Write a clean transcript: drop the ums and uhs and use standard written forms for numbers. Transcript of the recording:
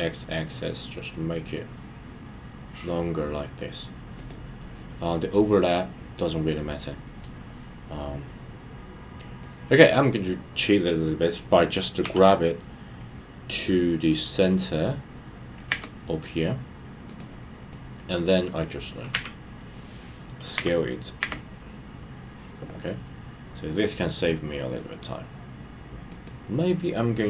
x-axis, just make it longer like this. The overlap doesn't really matter. Okay, I'm going to cheat a little bit by just to grab it to the center of here, and then I just scale it. Okay, so this can save me a little bit of time. Maybe I'm going